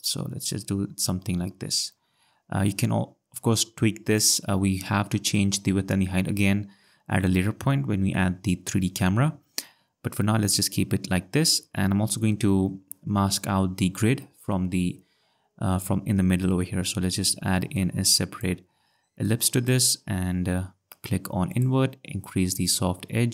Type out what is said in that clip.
So let's just do something like this. You can of course tweak this. We have to change the width and the height again at a later point when we add the 3D camera. But for now, let's just keep it like this. And I'm also going to mask out the grid from in the middle over here. So let's just add in a separate ellipse to this and click on invert, increase the soft edge.